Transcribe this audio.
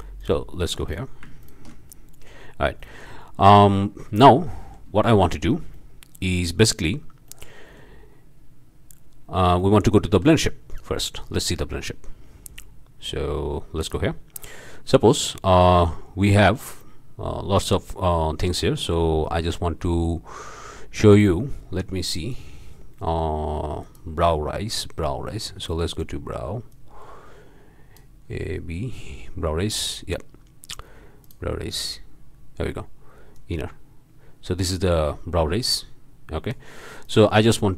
So let's go here. All right. Now what I want to do is basically we want to go to the blend ship first. Let's see the blend ship. So let's go here. Suppose we have lots of things here, so I just want to show you. Let me see. Browse. So let's go to browse. Browse. Yeah, browse. There we go. Inner. So this is the browse. Okay, so I just want